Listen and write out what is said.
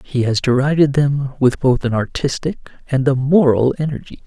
He has derided them with both an artistic and a moral energy.